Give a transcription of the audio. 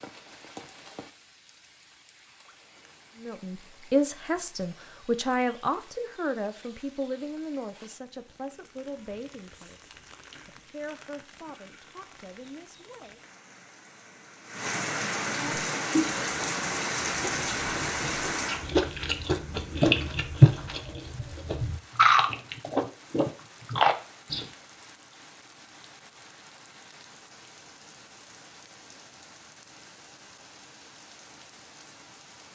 Milton is Heston, which I have often heard of from people living in the north as such a pleasant little bathing place. The fair her father talked of in this way.